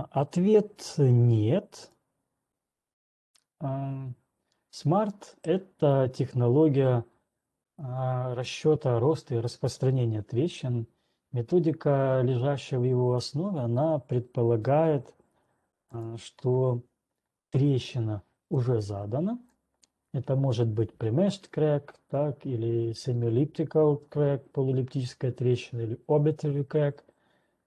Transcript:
Ответ нет. Smart – это технология расчета роста и распространения трещин. Методика, лежащая в его основе, она предполагает, что трещина уже задана. Это может быть pre-meshed crack, так, или semi-elliptical crack, полуэллиптическая трещина, или orbitary crack.